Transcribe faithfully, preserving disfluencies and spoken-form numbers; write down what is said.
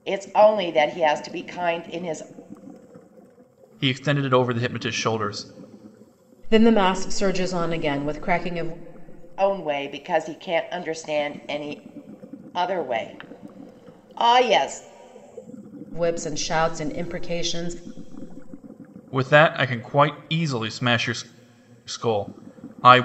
It's only that he has to be kind in his... He extended it over the hypnotist's shoulders. Then the mass surges on again with cracking of... own way because he can't understand any other way. Ah, yes. Whips and shouts and imprecations. With that, I can quite easily smash your skull.